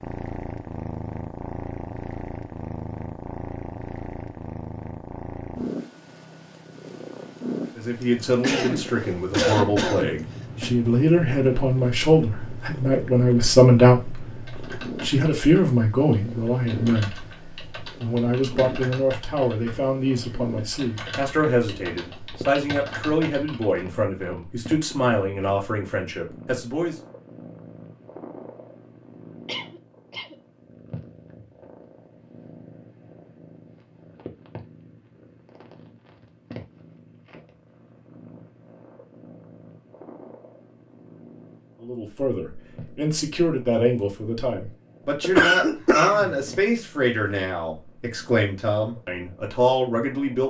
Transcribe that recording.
As if he had suddenly been stricken with a horrible plague. She had laid her head upon my shoulder at night when I was summoned out. She had a fear of my going, though I had none. And when I was brought to the North Tower, they found these upon my sleeve. Castro hesitated, sizing up the curly-headed boy in front of him, who stood smiling and offering friendship. As the boys... a little further, and secured at that angle for the time. But you're not on a space freighter now, exclaimed Tom. A tall, ruggedly built